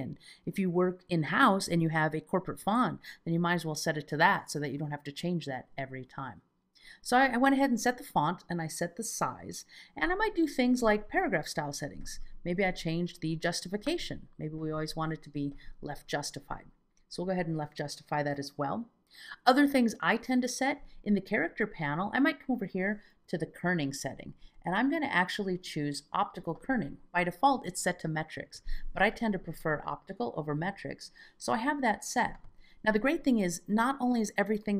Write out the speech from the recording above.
If you work in-house and you have a corporate font, then you might as well set it to that so that you don't have to change that every time. So I went ahead and set the font, and I set the size, and I might do things like paragraph style settings. Maybe I changed the justification. Maybe we always want it to be left justified. So we'll go ahead and left justify that as well. Other things I tend to set in the character panel, I might come over here to the kerning setting, and I'm going to actually choose optical kerning. By default, it's set to metrics, but I tend to prefer optical over metrics, so I have that set. Now the great thing is, not only is everything